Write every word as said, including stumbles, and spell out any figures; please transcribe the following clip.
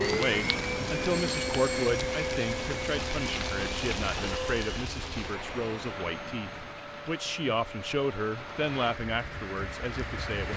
away, until Missus Cork would, I think, have tried punishing her if she had not been afraid of Missus T-Bert's rows of white teeth, which she often showed her, then laughing afterwards as if to say it